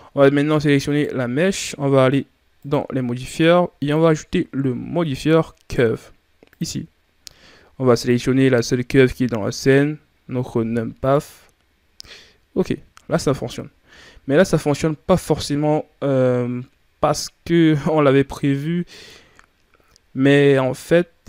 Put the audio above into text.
On va maintenant sélectionner la mèche. On va aller dans les modifieurs et on va ajouter le modifieur curve. Ici. On va sélectionner la seule curve qui est dans la scène, notre numpath. Ok, là ça fonctionne. Mais là ça fonctionne pas forcément parce que on l'avait prévu. Mais en fait,